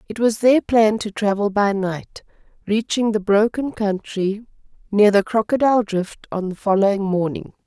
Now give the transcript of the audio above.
It was their plan to travel by night, reaching the Broken Country near the Crocodile Drift on the following morning.